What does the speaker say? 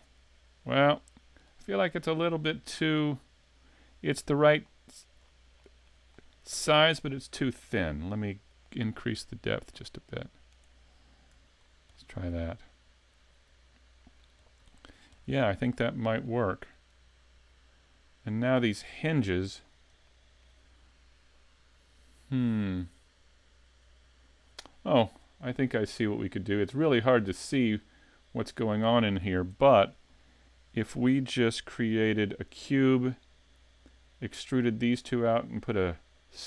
Well, I feel like it's a little bit too... It's the right size, but it's too thin. Let me increase the depth just a bit. Let's try that. Yeah, I think that might work. And now these hinges... Oh, I think I see what we could do. It's really hard to see what's going on in here, but if we just created a cube, extruded these two out, and put a